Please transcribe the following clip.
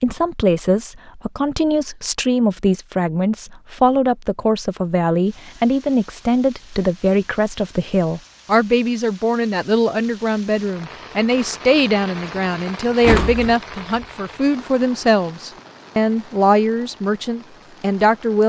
In some places, a continuous stream of these fragments followed up the course of a valley and even extended to the very crest of the hill. Our babies are born in that little underground bedroom, and they stay down in the ground until they are big enough to hunt for food for themselves. And lawyers, merchants, and Dr. Will